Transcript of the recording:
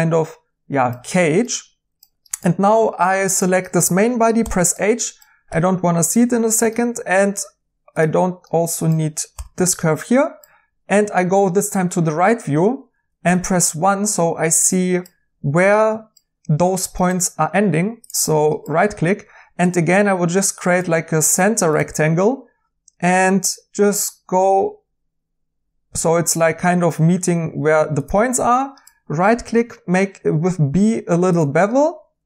kind of, cage. And now I select this main body, press H. I don't want to see it in a second, and I don't also need this curve here. And I go this time to the right view and press 1 so I see where those points are ending. So right click, and again I will just create like a center rectangle and just go so it's like kind of meeting where the points are. Right click, make with B a little bevel,